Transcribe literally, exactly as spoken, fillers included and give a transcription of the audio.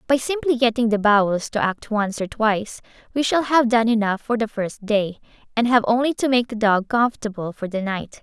By simply getting the vowels to act once or twice, we shall have done enough for the first day, and have only to make the dog comfortable for the night.